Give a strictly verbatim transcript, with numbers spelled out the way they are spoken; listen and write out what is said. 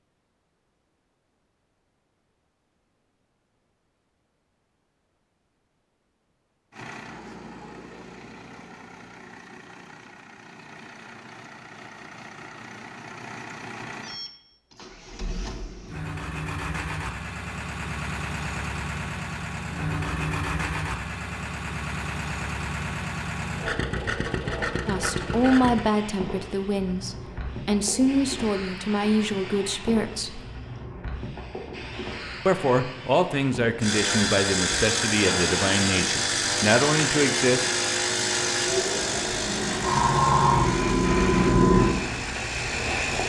All my bad temper to the winds, and soon restored me to my usual good spirits. Wherefore, all things are conditioned by the necessity of the divine nature, not only to exist,